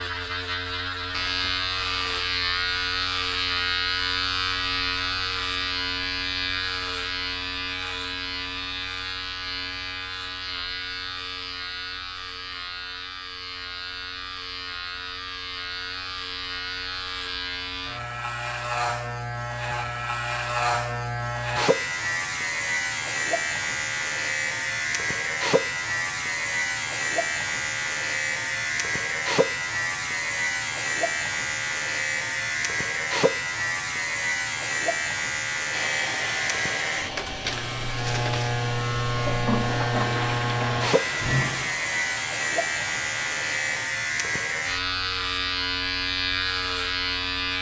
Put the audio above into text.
(no speech)